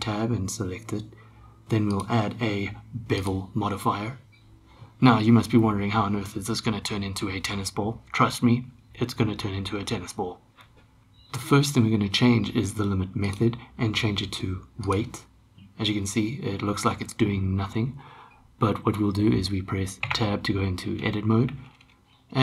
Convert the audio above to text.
tab and select it. Then we'll add a bevel modifier. Now you must be wondering, how on earth is this going to turn into a tennis ball? Trust me, it's going to turn into a tennis ball. The first thing we're going to change is the limit method and change it to weight. As you can see, it looks like it's doing nothing, but what we'll do is we press tab to go into edit mode,